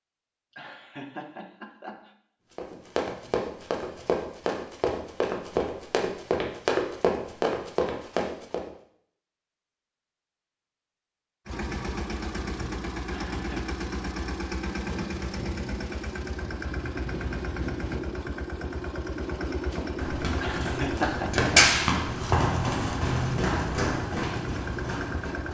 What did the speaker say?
(no speech)